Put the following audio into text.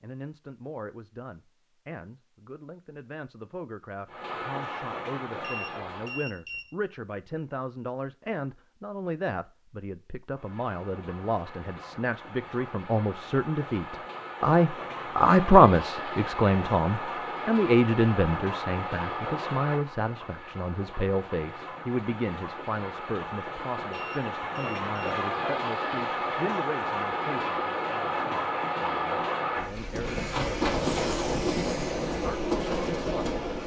In an instant more it was done, and, a good length in advance of the Foger craft, Tom shot over the finish line, a winner, richer by $10,000, and, not only that, but he had picked up a mile that had been lost and had snatched victory from almost certain defeat. I promise, exclaimed Tom, and the aged inventor sank back with a smile of satisfaction on his pale face. He would begin his final spurt and, if possible, finish the 100 miles at his utmost speed, win the race and then face it.